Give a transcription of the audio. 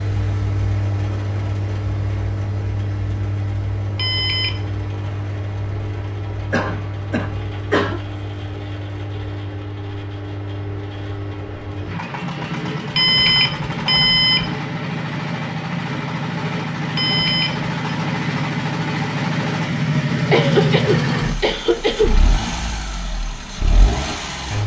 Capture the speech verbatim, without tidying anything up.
(no speech)